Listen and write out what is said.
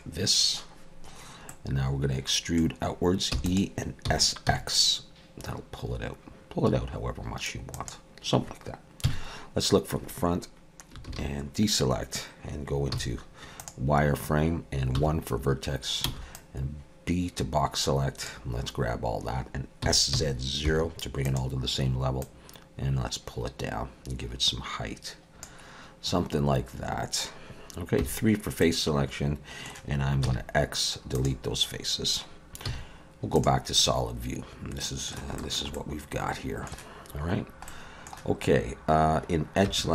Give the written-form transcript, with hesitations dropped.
this. And now we're going to extrude outwards E and SX. That'll pull it out. Pull it out however much you want. Something like that. Let's look from the front and deselect and go into wireframe and 1 for vertex and B to box select. And let's grab all that and SZ0 to bring it all to the same level. And let's pull it down and give it some height. Something like that. Okay, 3 for face selection, and I'm going to X delete those faces. We'll go back to solid view. And this is what we've got here. All right. Okay, in edge